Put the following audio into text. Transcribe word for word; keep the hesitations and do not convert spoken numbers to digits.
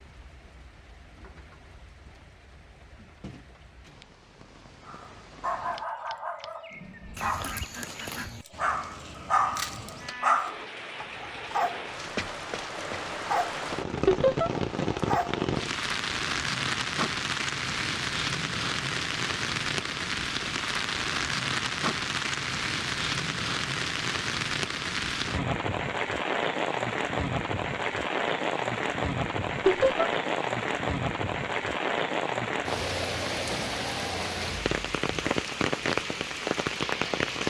(no speech)